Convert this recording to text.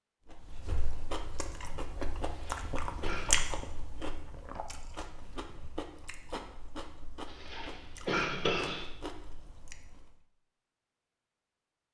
(no speech)